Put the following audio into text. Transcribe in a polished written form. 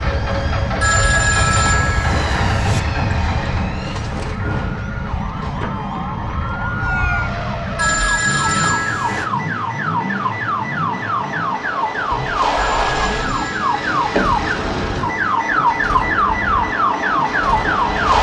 (no speech)